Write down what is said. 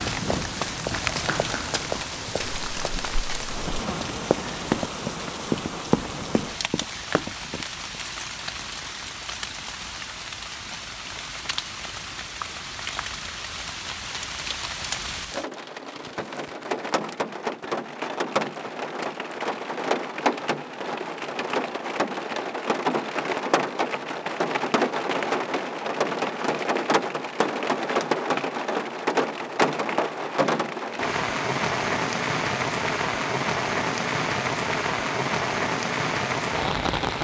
(no speech)